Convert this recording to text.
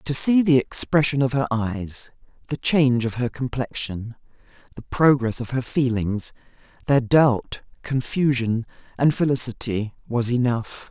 To see the expression of her eyes, the change of her complexion, the progress of her feelings, their doubt, confusion, and felicity was enough.